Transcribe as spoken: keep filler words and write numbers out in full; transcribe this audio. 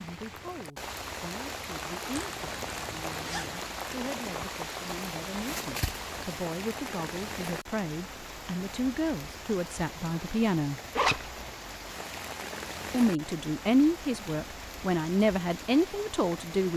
can be told. Why should we imitate the man who had led the fifty-men head amusement? The boy with the goggles who had prayed, and the two girls who had sat by the piano. For me to do any of his work when I never had anything at all to do with